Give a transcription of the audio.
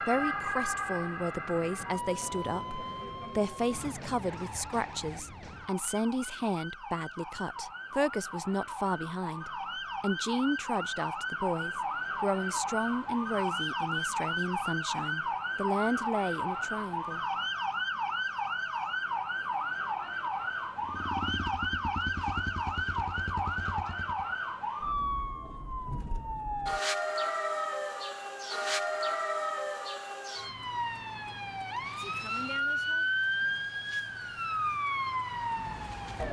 Very crestfallen were the boys as they stood up, their faces covered with scratches and Sandy's hand badly cut. Fergus was not far behind, and Jean trudged after the boys, growing strong and rosy in the Australian sunshine. The land lay in a triangle.